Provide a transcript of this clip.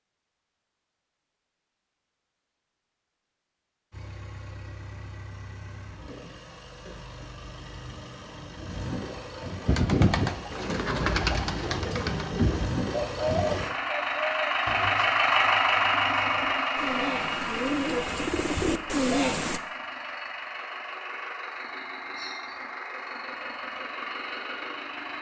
(no speech)